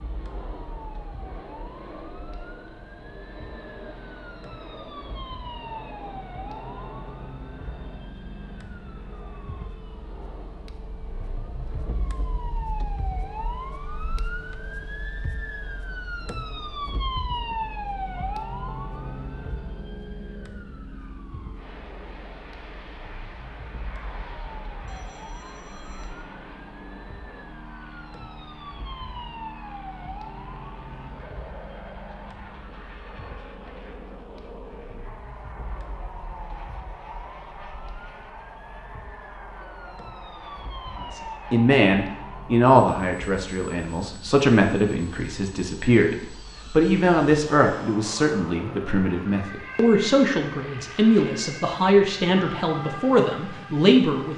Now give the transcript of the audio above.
In man, in all the higher terrestrial animals, such a method of increase has disappeared. But even on this Earth, it was certainly the primitive method. Lower social grades, emulous of the higher standard held before them, labor with